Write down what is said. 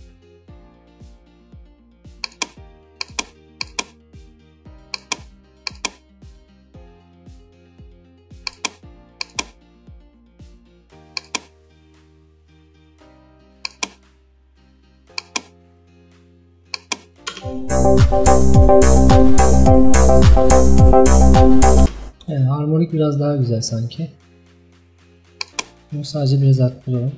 Yani harmonik biraz daha güzel sanki. Bunu sadece biraz arttıralım.